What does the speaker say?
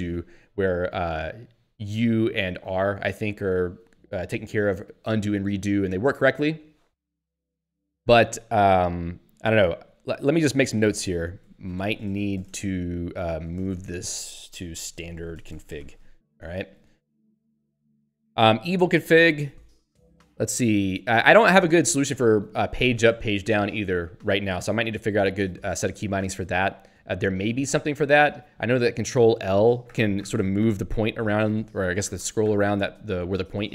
to where U and R, I think, are taken care of undo and redo, and they work correctly. But I don't know. Let me just make some notes here. Might need to move this to standard config. All right. Evil config. Let's see. I don't have a good solution for page up, page down either right now. So I might need to figure out a good set of key bindings for that. There may be something for that. I know that Control L can sort of move the point around, or I guess the scroll around that where the point